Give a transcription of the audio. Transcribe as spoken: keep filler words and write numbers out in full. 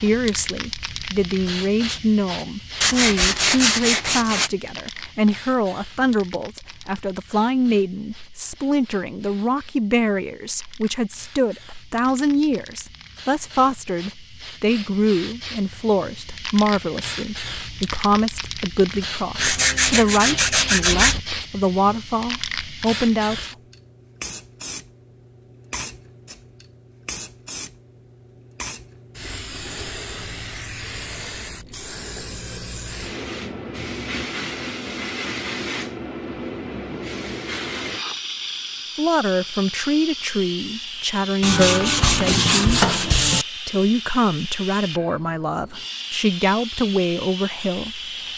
Furiously did the enraged gnome fling two great clouds together, and hurl a thunderbolt after the flying maiden, splintering the rocky barriers which had stood a thousand years. Thus fostered, they grew and flourished marvellously, and promised a goodly crop. To the right and left of the waterfall opened out Flutter from tree to tree, chattering bird, said she, till you come to Ratibor, my love. She galloped away over hill